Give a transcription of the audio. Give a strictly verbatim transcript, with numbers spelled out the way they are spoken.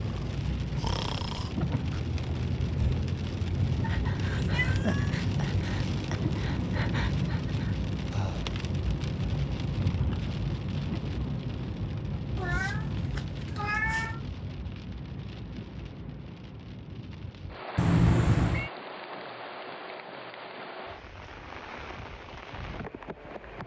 (no speech)